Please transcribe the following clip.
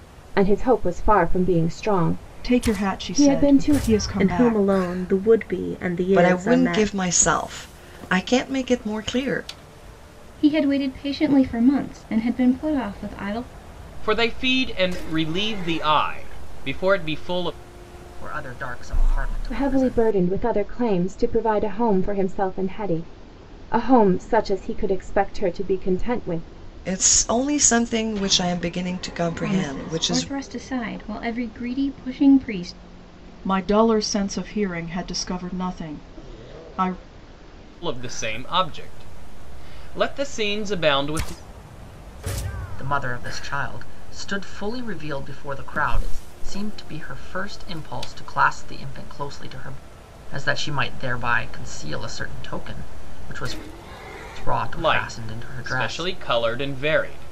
and his hope was far from being strong. "Take your hat," she said. He had been to in whom alone the would-be and the is But I wouldn't give myself. I can't make it more clear. He had waited patiently for months, and had been put off with idle. For they feed and relieve the eye, before it be full of or other darksome apartment. Heavily burdened with other claims to provide a home for himself and Hetty. A home such as he could expect her to be content with. It's only something which I am beginning to comprehend, which is thrust aside, while every greedy, pushing priest. My duller sense of hearing had discovered nothing. Of the same object. Let the scenes abound with. The mother of this child stood fully revealed before the crowd. It seemed to be her first impulse to clasp the infant closely to her, as that she might thereby conceal a certain token, which was wrought or fastened into her dress. Especially colored and varied.